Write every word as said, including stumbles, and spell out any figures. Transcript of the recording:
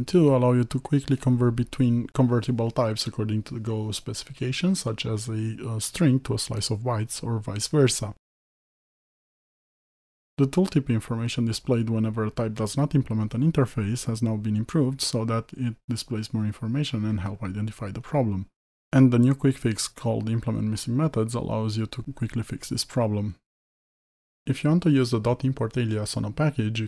to allow you to quickly convert between convertible types according to the Go specifications, such as a, a string to a slice of bytes or vice versa. The tooltip information displayed whenever a type does not implement an interface has now been improved so that it displays more information and help identify the problem. And the new quick fix called implement missing methods allows you to quickly fix this problem. If you want to use the .import alias on a package, you